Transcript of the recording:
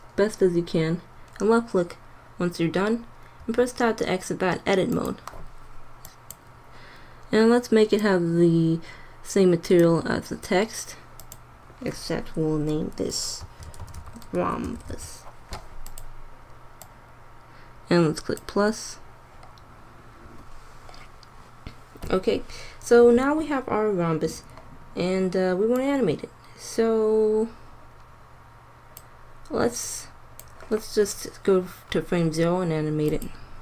best as you can, and left click once you're done, and press tab to exit that edit mode. And let's make it have the same material as the text, except we'll name this rhombus. And let's click plus. Okay, so now we have our rhombus, and we want to animate it. So let's just go to frame 0 and animate it.